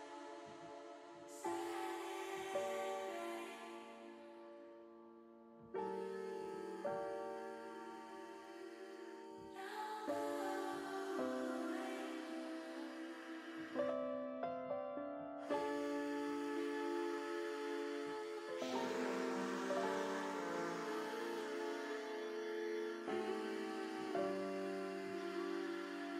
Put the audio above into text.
(no speech)